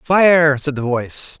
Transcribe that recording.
"Fire!" said the voice.